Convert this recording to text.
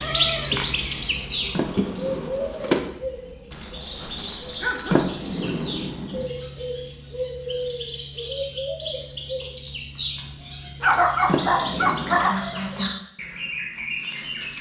(no speech)